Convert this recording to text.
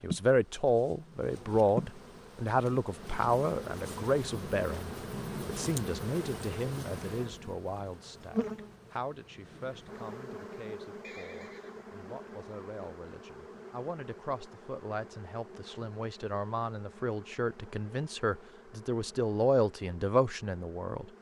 He was very tall, very broad, and had a look of power and a grace of bearing that seemed as native to him as it is to a wild stag. How did she first come to the Caves of Kor, and what was her real religion? I wanted to cross the footlights and help the slim-waisted Armand in the frilled shirt to convince her that there was still loyalty and devotion in the world.